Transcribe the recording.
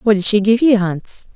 What did she give you, Hans?